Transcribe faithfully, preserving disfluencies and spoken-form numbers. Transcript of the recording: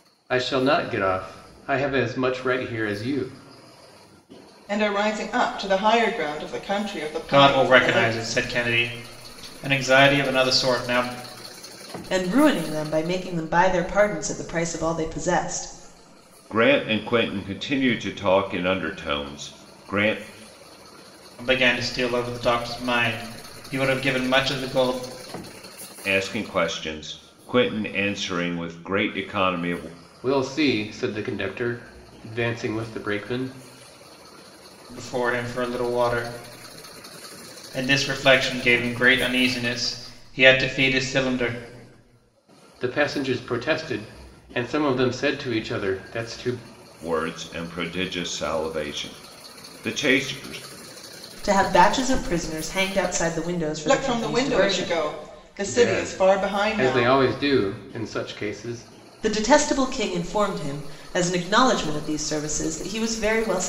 I shall not get off. I have as much right here as you. And are rising up to the higher ground of the country of the God will recognize it, said Kennedy. An anxiety of another sort now. And ruining them by making them buy their pardons at the price of all they possessed. Grant and Quentin continued to talk in undertones. Grant began to steal over the doctor's mind. He would have given much of the gold. Asking questions. Quentin answering with great economy of... We'll see, said the conductor, advancing with the brakeman. Before him for a little water. And this reflection gave him great uneasiness. He had to feed his cylinder. The passengers protested, and some of them said to each other, that's too... Words and prodigious salivation. The chasers... To have batches of prisoners hanged outside the windows for Look the from the window as you go. The city yeah. is far behind now. As they always do, in such cases. The detestable king informed him, as an acknowledgment of these services, that he was very well